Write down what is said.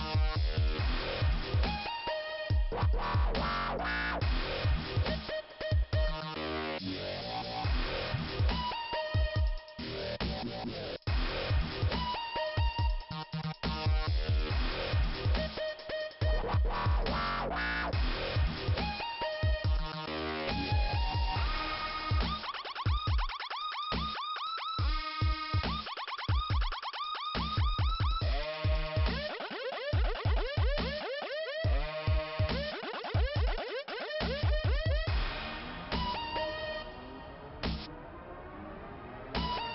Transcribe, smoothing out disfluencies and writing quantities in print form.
(no speech)